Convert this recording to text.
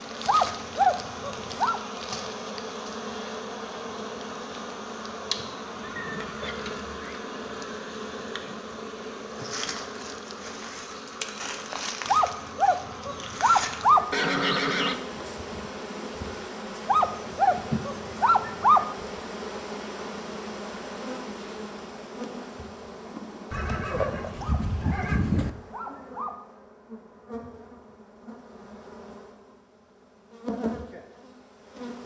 Okay.